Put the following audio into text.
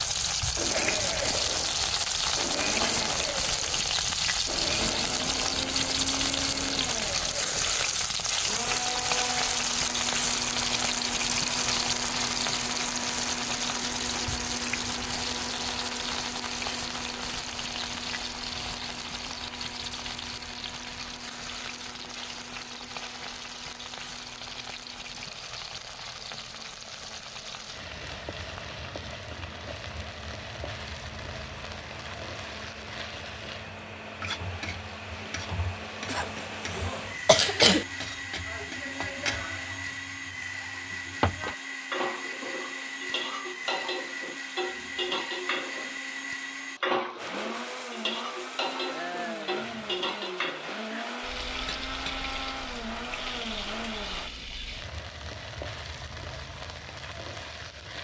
(no speech)